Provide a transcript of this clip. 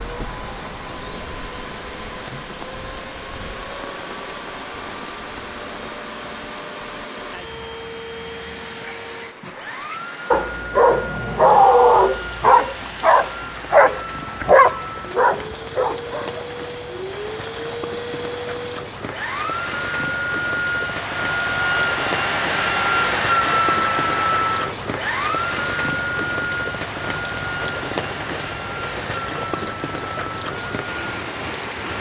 (no speech)